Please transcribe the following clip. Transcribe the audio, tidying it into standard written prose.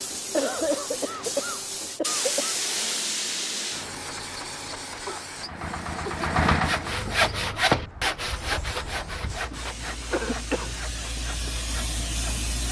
(no speech)